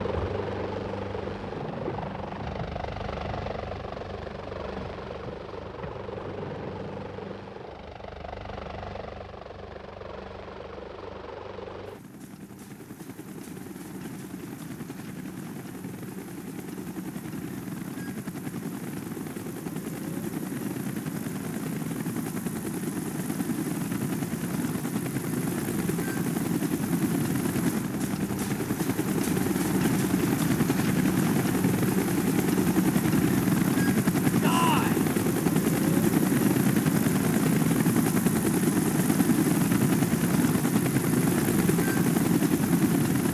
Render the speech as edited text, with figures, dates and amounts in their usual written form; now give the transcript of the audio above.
(no speech)